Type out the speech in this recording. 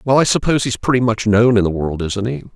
Well, I suppose he's pretty much known in the world, isn't he?